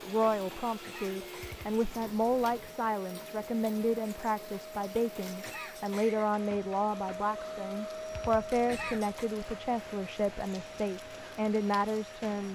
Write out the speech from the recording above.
royal promptitude, and with that mole-like silence recommended and practiced by Bacon, and later on made law by Blackstone, for affairs connected with the chancellorship and the state, and in matters termed